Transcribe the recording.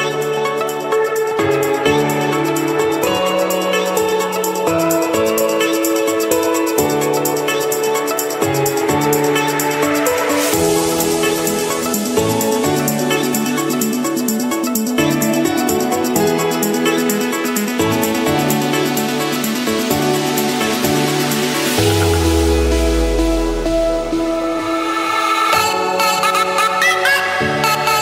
(no speech)